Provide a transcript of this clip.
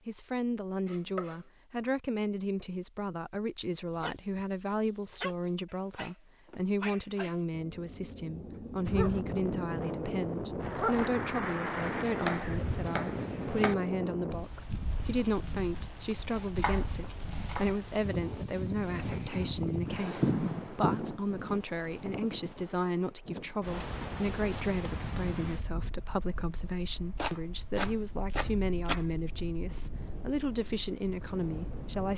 His friend, the London jeweller, had recommended him to his brother, a rich Israelite who had a valuable store in Gibraltar and who wanted a young man to assist him, on whom he could entirely depend. "No, don't trouble yourself, don't open it," said I, putting my hand on the box. She did not faint, she struggled against it, and it was evident that there was no affectation in the case, but, on the contrary, an anxious desire not to give trouble, and a great dread of exposing herself to public observation. That he was like too many other men of genius, a little deficient in economy, shall I